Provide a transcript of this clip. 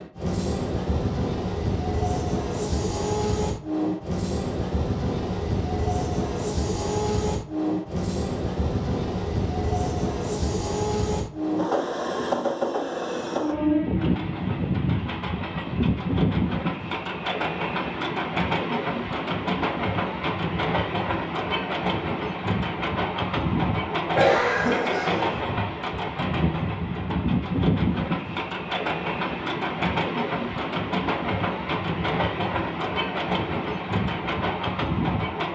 (no speech)